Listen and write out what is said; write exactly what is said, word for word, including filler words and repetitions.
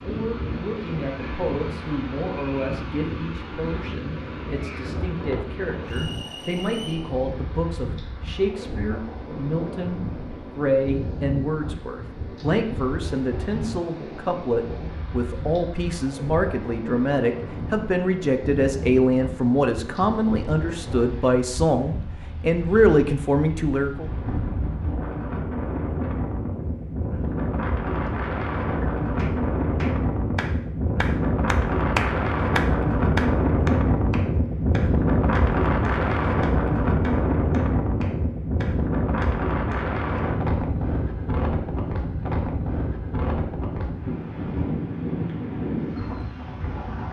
Looking at the poets who more or less give each portion its distinctive character, they might be called the books of Shakespeare, Milton, Gray, and Wordsworth. Blank verse and the ten-syllable couplet with all pieces markedly dramatic have been rejected as alien from what is commonly understood by song and rarely conforming to lyrical.